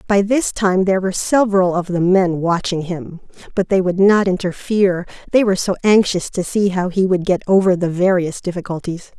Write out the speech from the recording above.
By this time, there were several of the men watching him, but they would not interfere. They were so anxious to see how he would get over the various difficulties.